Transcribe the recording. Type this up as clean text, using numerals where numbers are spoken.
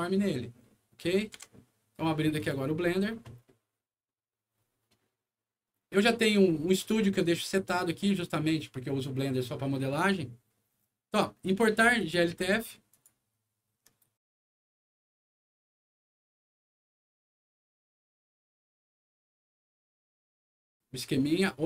nele, ok? Então, abrindo aqui agora o Blender. Eu já tenho um estúdio que eu deixo setado aqui, justamente porque eu uso o Blender só para modelagem. Então, importar GLTF. O esqueminha.